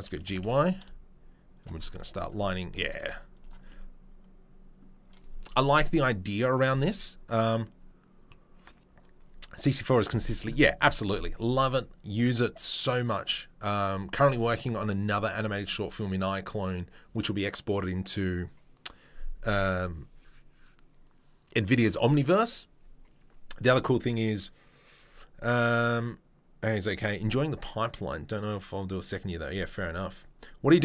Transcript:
Let's go GY, and we're just going to start lining. Yeah. I like the idea around this. CC4 is consistently, yeah, absolutely. Love it, use it so much. Currently working on another animated short film in iClone, which will be exported into NVIDIA's Omniverse. The other cool thing is, it's okay, enjoying the pipeline. Don't know if I'll do a second year though. Yeah, fair enough. What do you do?